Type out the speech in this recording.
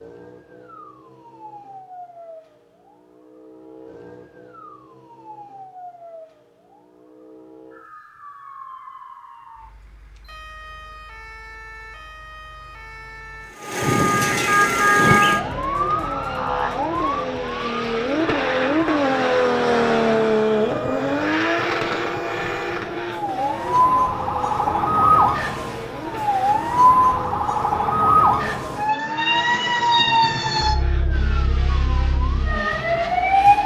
(no speech)